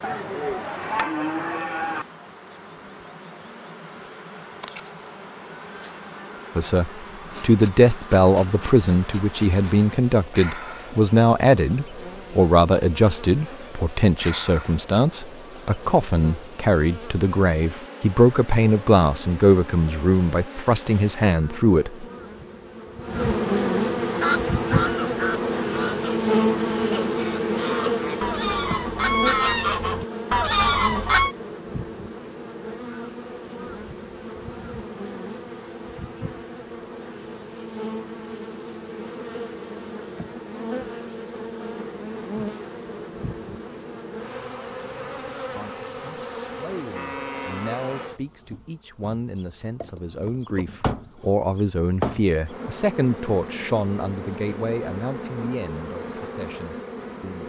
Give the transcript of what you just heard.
officer, to the death bell of the prison to which he had been conducted, was now added, or rather adjusted, portentous circumstance, a coffin carried to the grave. He broke a pane of glass in Govicum's room by thrusting his hand through it. Speaks to each one in the sense of his own grief or of his own fear. A second torch shone under the gateway, announcing the end of the procession.